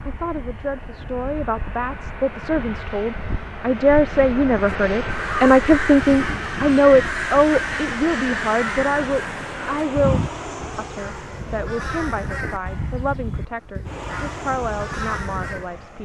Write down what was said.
I thought of a dreadful story about the bats that the servants told. I dare say you never heard it. And I kept thinking, I know it will be hard, but I will trust her, that was him by her side, her loving protector. Miss Carlyle could not mar her life's peace.